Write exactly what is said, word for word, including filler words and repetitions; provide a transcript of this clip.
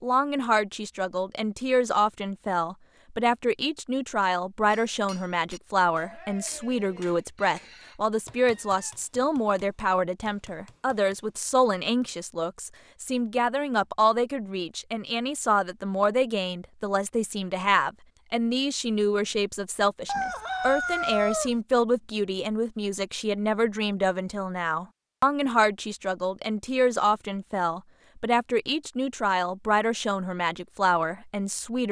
Long and hard she struggled, and tears often fell, but after each new trial, brighter shone her magic flower, and sweeter grew its breath, while the spirits lost still more their power to tempt her. Others, with sullen, anxious looks, seemed gathering up all they could reach, and Annie saw that the more they gained, the less they seemed to have, and these she knew were shapes of selfishness. Earth and air seemed filled with beauty and with music she had never dreamed of until now. Long and hard she struggled, and tears often fell, but after each new trial, brighter shone her magic flower, and sweeter